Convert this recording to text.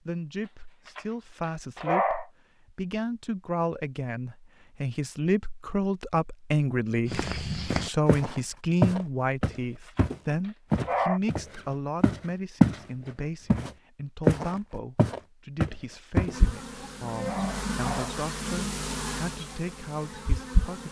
Then Jip, still fast asleep, began to growl again, and his lip curled up angrily, showing his clean white teeth. Then he mixed a lot of medicines in the basin and told Bumpo to dip his face in it. And the doctor had to take out his pocket